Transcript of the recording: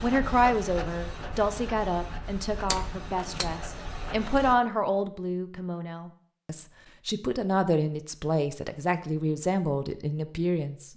When her cry was over, Dulcie got up and took off her best dress and put on her old blue kimono. She put another in its place that exactly resembled it in appearance.